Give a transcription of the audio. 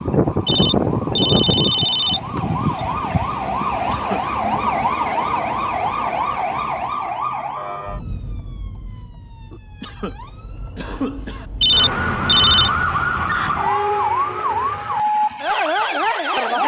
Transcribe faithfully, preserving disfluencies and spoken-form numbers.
(no speech)